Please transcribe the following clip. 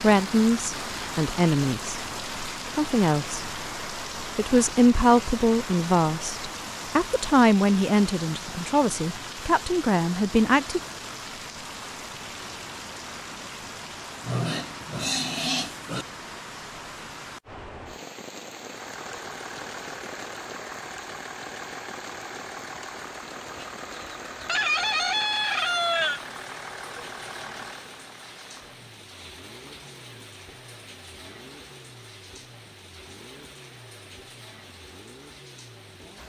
friends and enemies. Nothing else. It was impalpable and vast. At the time when he entered into the controversy, Captain Graham had been active.